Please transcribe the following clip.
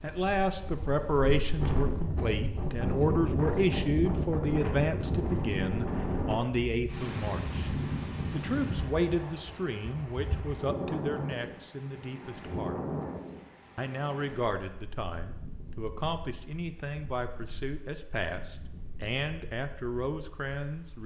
At last the preparations were complete and orders were issued for the advance to begin on the 8th of March. The troops waded the stream, which was up to their necks in the deepest part. I now regarded the time to accomplish anything by pursuit as past, and after Rosecrans